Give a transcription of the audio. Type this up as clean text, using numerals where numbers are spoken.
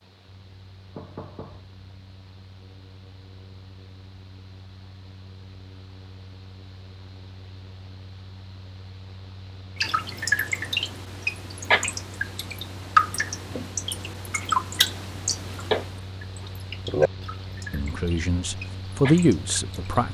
Conclusions for the use of the practice.